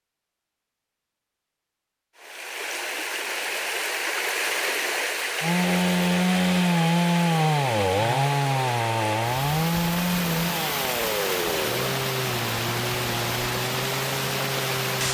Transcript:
(no speech)